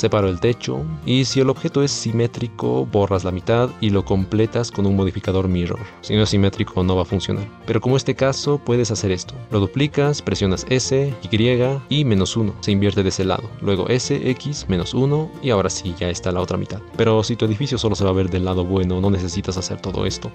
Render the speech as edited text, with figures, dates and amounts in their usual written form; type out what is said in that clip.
Separo el techo y si el objeto es simétrico, borras la mitad y lo completas con un modificador mirror. Si no es simétrico no va a funcionar. Pero como este caso puedes hacer esto. Lo duplicas, presionas S, Y y -1. Se invierte de ese lado. Luego S, X, -1 y ahora sí ya está la otra mitad. Pero si tu edificio solo se va a ver del lado bueno, no necesitas hacer todo esto.